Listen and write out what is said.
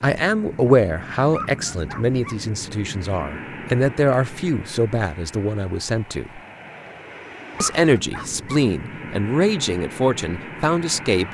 I am aware how excellent many of these institutions are, and that there are few so bad as the one I was sent to. This energy, spleen, and raging at fortune found escape